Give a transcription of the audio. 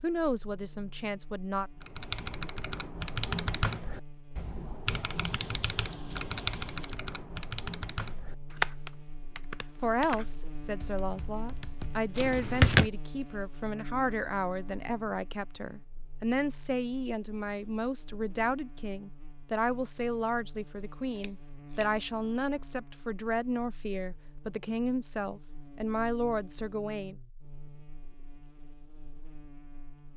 Who knows whether some chance would not... "Or else," said Sir Launcelot, "I dare adventure me to keep her from an harder hour than ever I kept her. And then say ye unto my most redoubted king, that I will say largely for the queen, that I shall none accept for dread nor fear, but the king himself, and my lord Sir Gawain,